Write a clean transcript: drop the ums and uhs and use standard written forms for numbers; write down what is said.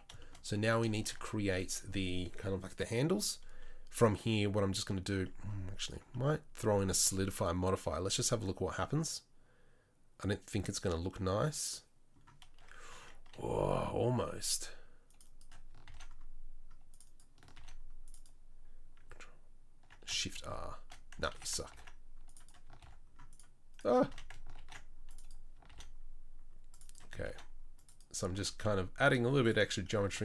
So now we need to create the kind of like the handles. From here, what I'm just going to do, actually, might throw in a solidify modifier. Let's just have a look what happens. I don't think it's going to look nice. Whoa, almost. Shift R. No, you suck. Ah. Okay. So I'm just kind of adding a little bit extra geometry